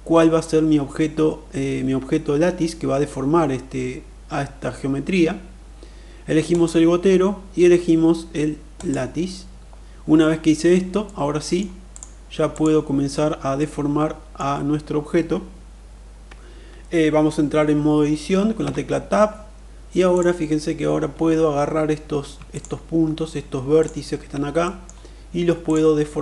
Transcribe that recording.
cuál va a ser mi objeto látiz que va a deformar a esta geometría. Elegimos el gotero y elegimos el látiz. Una vez que hice esto, ahora sí, ya puedo comenzar a deformar a nuestro objeto. Vamos a entrar en modo edición con la tecla Tab. Y ahora fíjense que ahora puedo agarrar estos puntos, estos vértices que están acá, y los puedo deformar.